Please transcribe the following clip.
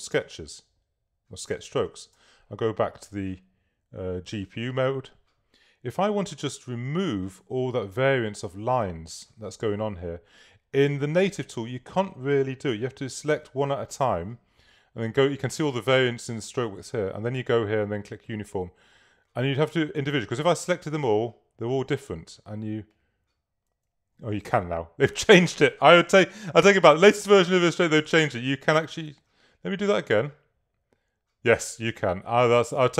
sketches or sketch strokes. I'll go back to the GPU mode. If I want to just remove all that variance of lines that's going on here, in the native tool you can't really do it. You have to select one at a time and then go. You can see all the variance in the stroke widths here, and then you go here and then click uniform, and you'd have to individual, because if I selected them all, they're all different, and you can now. They've changed it. I'll take it back. The latest version of Illustrator, they've changed it. You can actually, let me do that again. Yes, you can. I'll take